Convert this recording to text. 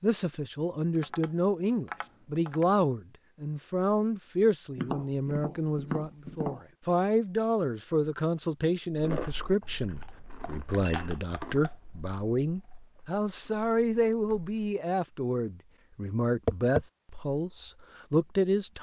This official understood no English, but he glowered and frowned fiercely when the American was brought before him. $5 for the consultation and prescription, replied the doctor, bowing. How sorry they will be afterward, remarked Beth. Pulse looked at his